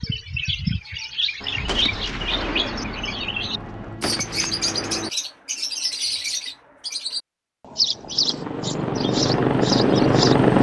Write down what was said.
(no speech)